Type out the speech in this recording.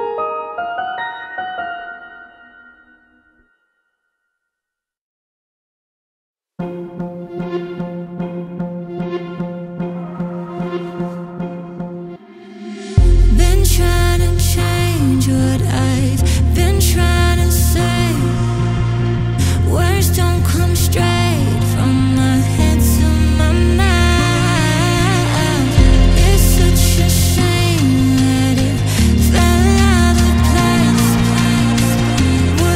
(no speech)